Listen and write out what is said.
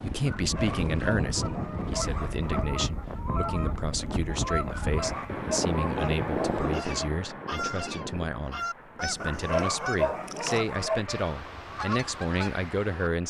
"You can't be speaking in earnest," he said with indignation, looking the prosecutor straight in the face and seeming unable to believe his ears. "Entrusted to my honor. I spent it on a spree. Say I spent it all. And next morning I go to her and